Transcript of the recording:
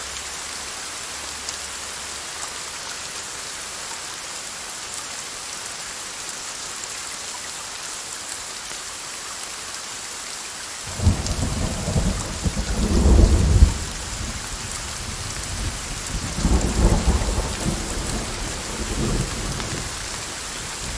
(no speech)